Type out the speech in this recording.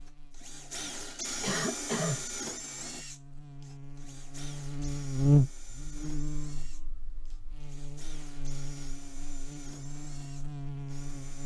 (no speech)